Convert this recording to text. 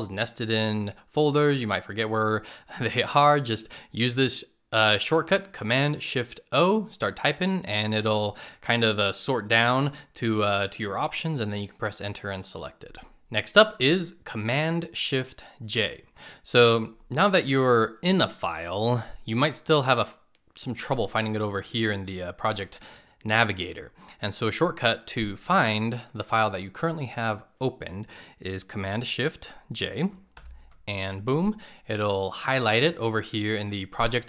nested in folders. You might forget where they are. Just use this shortcut, Command-Shift-O, start typing, and it'll kind of sort down to your options, and then you can press enter and select it. Next up is Command-Shift-J. So now that you're in a file, you might still have some trouble finding it over here in the project navigator. And so a shortcut to find the file that you currently have opened is Command-Shift-J, and boom, it'll highlight it over here in the project